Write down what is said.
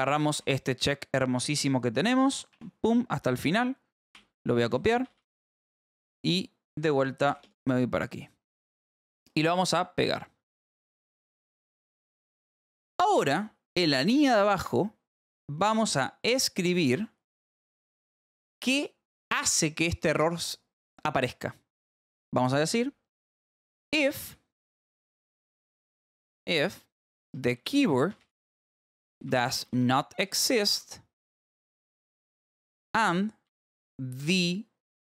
Agarramos este check hermosísimo que tenemos. Pum, hasta el final. Lo voy a copiar. Y de vuelta me voy para aquí. Y lo vamos a pegar. Ahora, en la línea de abajo, vamos a escribir qué hace que este error aparezca. Vamos a decir if the keyword does not exist and the